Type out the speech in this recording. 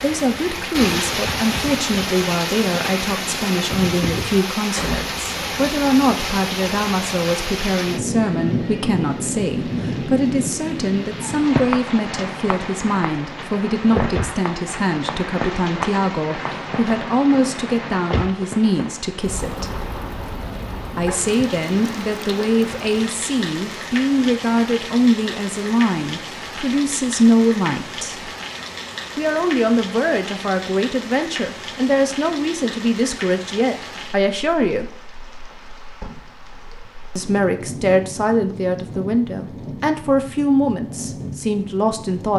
Those are good clues, but unfortunately while there I talked Spanish only in a few consonants. Whether or not Padre Damaso was preparing a sermon, we cannot say, but it is certain that some grave matter filled his mind, for he did not extend his hand to Capitan Tiago, who had almost to get down on his knees to kiss it. I say then that the wave AC, being regarded only as a line, produces no light. We are only on the verge of our great adventure, and there is no reason to be discouraged yet, I assure you. Miss Merrick stared silently out of the window, and for a few moments seemed lost in thought.